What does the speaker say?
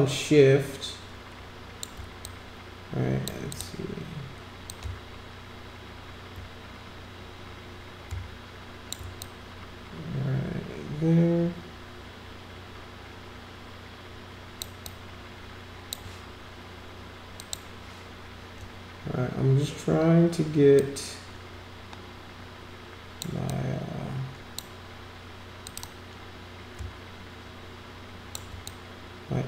Shift. All right, let's see. Right there. All right, I'm just trying to get my